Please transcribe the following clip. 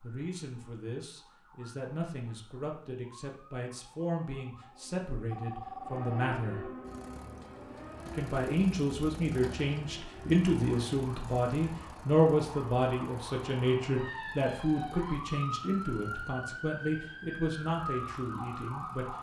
The reason for this is that nothing is corrupted except by its form being separated from the matter. And by angels was neither changed into the assumed body, nor was the body of such a nature that food could be changed into it. Consequently, it was not a true eating, but